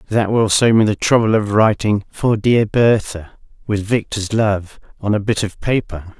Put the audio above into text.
That will save me the trouble of writing "For Dear Bertha" with Victor's love on a bit of paper.